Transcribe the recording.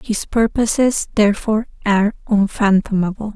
His purposes, therefore, are unfathomable.